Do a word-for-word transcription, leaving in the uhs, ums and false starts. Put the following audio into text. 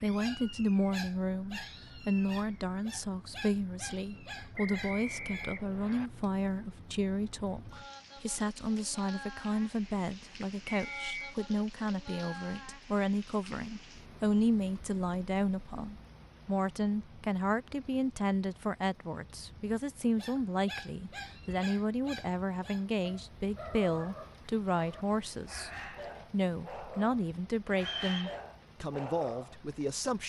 They went into the morning room, and Nora darned socks vigorously, while the boys kept up a running fire of cheery talk. She sat on the side of a kind of a bed, like a couch, with no canopy over it, or any covering, only made to lie down upon. Morton can hardly be intended for Edwards, because it seems unlikely that anybody would ever have engaged Big Bill to ride horses. No, not even to break them. Come involved with the assumption